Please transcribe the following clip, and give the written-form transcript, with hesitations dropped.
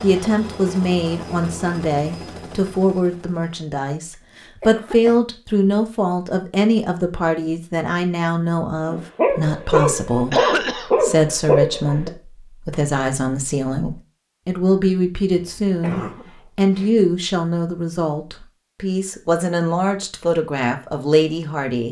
The attempt was made on Sunday to forward the merchandise, but failed through no fault of any of the parties that I now know of. Not possible, said Sir Richmond, with his eyes on the ceiling. It will be repeated soon, and you shall know the result. The piece was an enlarged photograph of Lady Hardy,